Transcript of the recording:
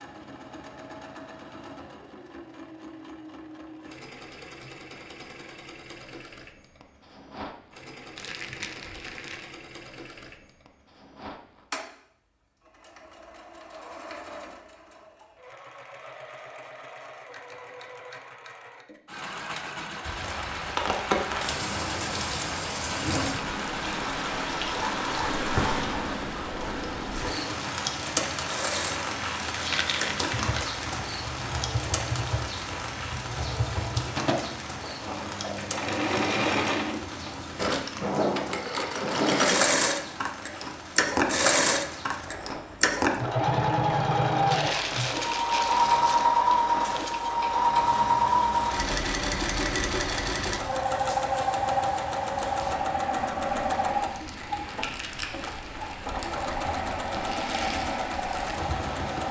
(no speech)